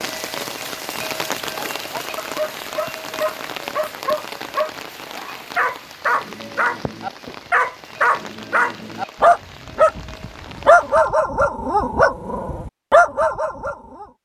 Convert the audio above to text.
(no speech)